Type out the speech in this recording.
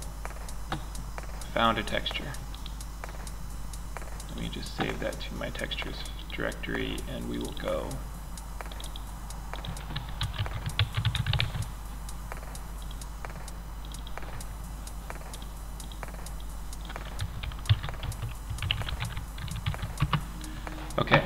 Found a texture. Let me just save that to my textures directory, and we will go okay.